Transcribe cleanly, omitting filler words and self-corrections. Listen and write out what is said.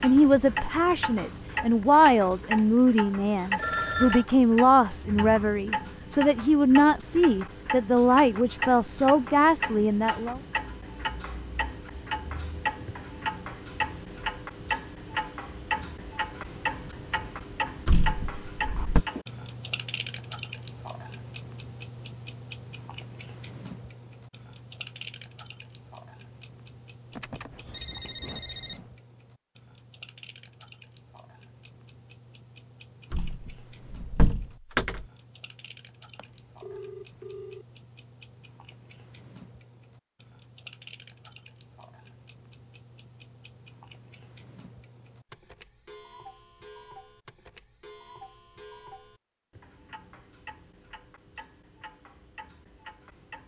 and he was a passionate and wild and moody man, who became lost in reveries, so that he would not see that the light which fell so ghastly in that lonely